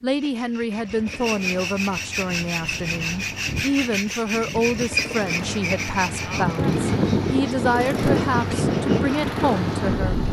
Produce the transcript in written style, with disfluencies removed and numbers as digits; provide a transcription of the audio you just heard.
Lady Henry had been thorny overmuch during the afternoon. Even for her oldest friend she had passed bounds. He desired perhaps to bring it home to her.